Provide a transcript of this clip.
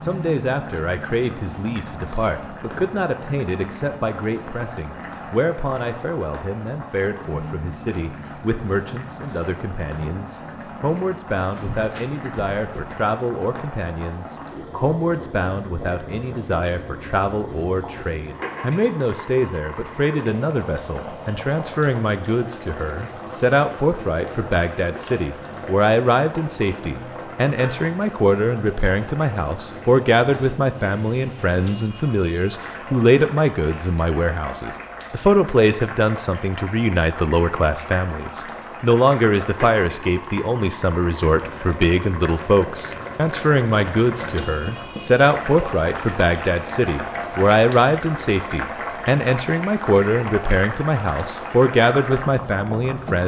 Some days after I craved his leave to depart, but could not obtain it except by great pressing, whereupon I farewelled him, and fared forth from his city, with merchants and other companions, homewards bound without any desire for travel or trade. I made no stay there, but freighted another vessel, and transferring my goods to her, set out forthright for Baghdad city, where I arrived in safety, and entering my quarter and repairing to my house, foregathered with my family and friends and familiars, who laid up my goods in my warehouses. The photoplays have done something to reunite the lower class families. No longer is the fire escape the only summer resort for big and little folks. Transferring my goods to her, set out forthright for Baghdad city, where I arrived in safety, and entering my quarter and repairing to my house, foregathered with my family and friends